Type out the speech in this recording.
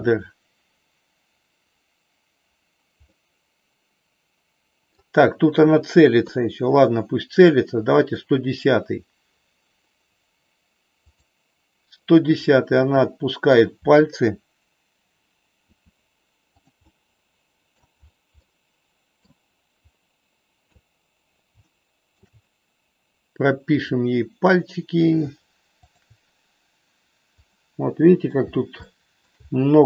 Так, тут она целится еще. Ладно, пусть целится. Давайте 110. 110 она отпускает пальцы. Пропишем ей пальчики. Вот видите, как тут много.